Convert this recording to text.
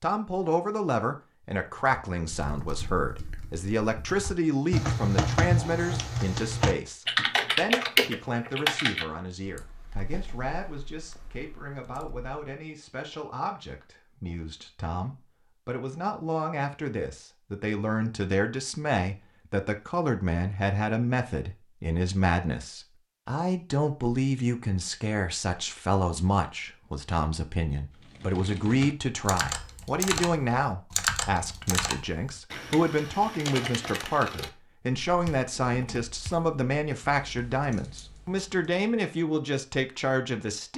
Tom pulled over the lever, and a crackling sound was heard as the electricity leaked from the transmitters into space. Then he clamped the receiver on his ear. I guess Rad was just capering about without any special object, mused Tom. But it was not long after this that they learned to their dismay that the colored man had had a method in his madness. "I don't believe you can scare such fellows much," was Tom's opinion, but it was agreed to try. "What are you doing now?" asked Mr. Jenks, who had been talking with Mr. Parker and showing that scientist some of the manufactured diamonds. "Mr. Damon, if you will just take charge of the